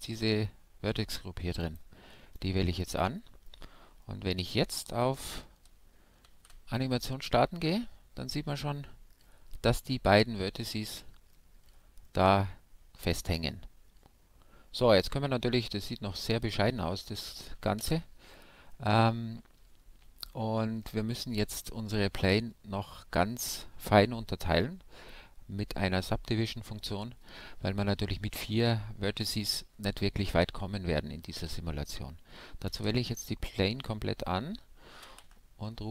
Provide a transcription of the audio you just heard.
diese Vertex-Gruppe hier drin. Die wähle ich jetzt an. Und wenn ich jetzt auf Animation starten gehe, dann sieht man schon, dass die beiden Vertices da festhängen. So, jetzt können wir natürlich, das sieht noch sehr bescheiden aus, das Ganze. Und wir müssen jetzt unsere Plane noch ganz fein unterteilen mit einer Subdivision-Funktion, weil wir natürlich mit 4 Vertices nicht wirklich weit kommen werden in dieser Simulation. Dazu wähle ich jetzt die Plane komplett an und